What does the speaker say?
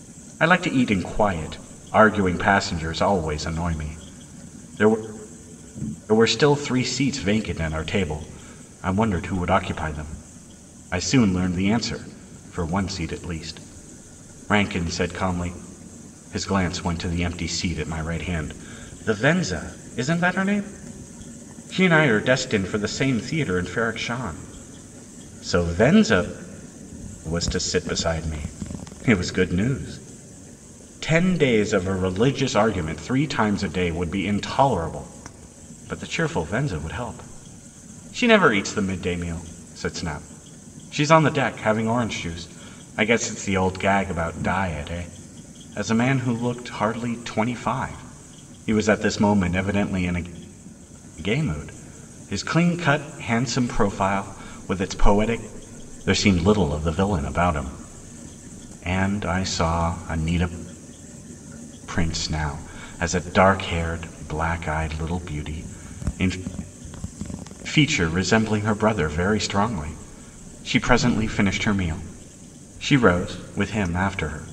I like to eat in quiet. Arguing passengers always annoy me. There were still 3 seats vacant at our table. I wondered who would occupy them. I soon learned the answer, for 1 seat at least. Rankin said calmly. His glance went to the empty seat at my right hand. The Venza, isn't that her name? She and I are destined for the same theater in Ferrok-Shahn. So Venza was to sit beside me. It was good news. 10 days of a religious argument 3 times a day would be intolerable, but the cheerful Venza would help. She never eats the midday meal, said Snap. She's on the deck having orange juice. I guess it's the old gag about diet, eh? As a man who looked hardly 25. He was at this moment evidently in a gay mood. His clean-cut, handsome profile, with its poetic, there seemed little of the villain about him. And I saw Anita Prince now, as a dark-haired, black-eyed little beauty, in feature resembling her brother very strongly. She presently finished her meal. She rose, with him after her.